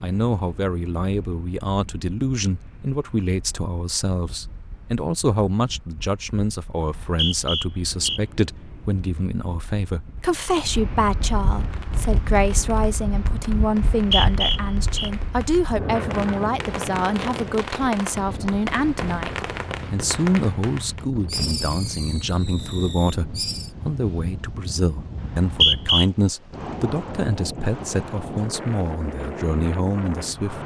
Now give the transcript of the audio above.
I know how very liable we are to delusion in what relates to ourselves, and also how much the judgments of our friends are to be suspected when given in our favor. "Confess, you bad child," said Grace, rising and putting one finger under Anne's chin. "I do hope everyone will like the bazaar and have a good time this afternoon and tonight." And soon the whole school came dancing and jumping through the water on their way to Brazil. And for their kindness, the doctor and his pet set off once more on their journey home in the swift